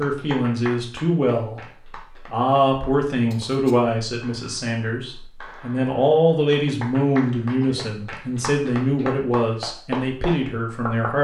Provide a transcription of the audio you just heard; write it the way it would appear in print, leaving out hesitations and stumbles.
Her feelings is too well. Ah, poor thing, so do I, said Mrs. Sanders. And then all the ladies moaned in unison, and said they knew what it was, and they pitied her from their hearts.